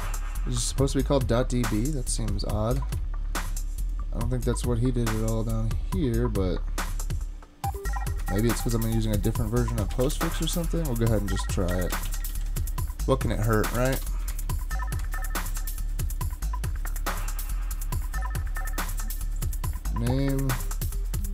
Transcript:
Is it supposed to be called .db? That seems odd. I don't think that's what he did at all down here, but maybe it's because I'm using a different version of Postfix or something. We'll go ahead and just try it. What can it hurt, right? Name